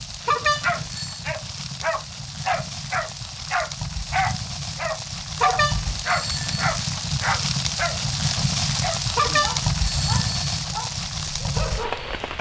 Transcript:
(no speech)